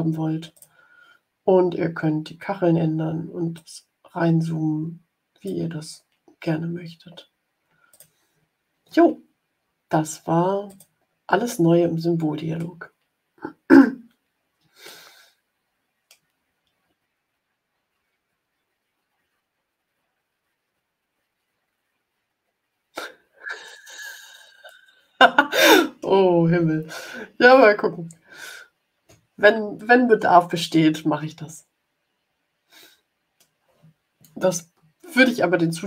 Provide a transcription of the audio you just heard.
haben wollt. Und ihr könnt die Kacheln ändern und reinzoomen, wie ihr das gerne möchtet. Jo, das war alles Neue im Symboldialog. Oh Himmel. Ja, mal gucken. Wenn Bedarf besteht, mache ich das. Das würde ich aber den